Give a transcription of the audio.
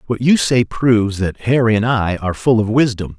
What you say proves that Harry and I are full of wisdom.